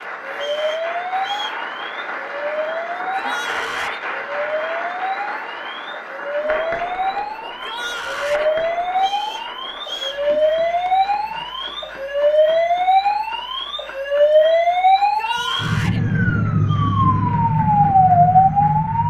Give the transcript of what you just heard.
(no speech)